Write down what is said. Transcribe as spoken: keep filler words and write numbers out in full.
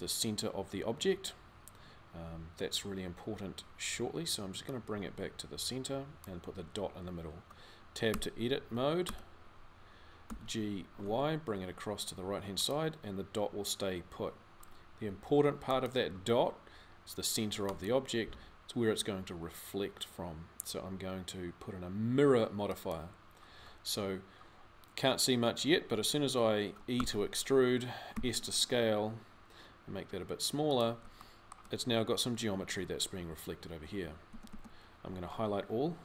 the center of the object. Um, that's really important shortly, so I'm just going to bring it back to the center and put the dot in the middle. Tab to edit mode, G Y, bring it across to the right hand side, and the dot will stay put. The important part of that dot is the center of the object. It's where it's going to reflect from. So I'm going to put in a mirror modifier. So can't see much yet, but as soon as I E to extrude, S to scale, and make that a bit smaller, it's now got some geometry that's being reflected over here. I'm going to highlight all,